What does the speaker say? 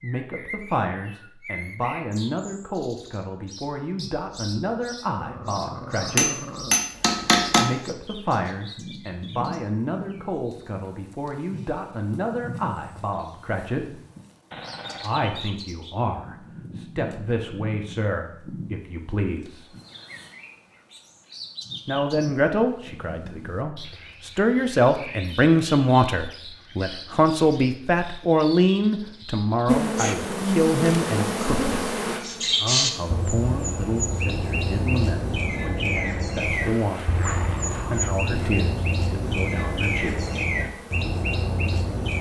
Make up the fires and buy another coal scuttle before you dot another I, Bob Cratchit. Make up the fires and buy another coal scuttle before you dot another I, Bob Cratchit. I think you are. Step this way, sir, if you please. Now then, Gretel, she cried to the girl, stir yourself and bring some water. Let Hansel be fat or lean, tomorrow I will kill him and cook him. Ah, how the poor little sister did lament when she had to fetch the water, and how her tears did go down her cheeks.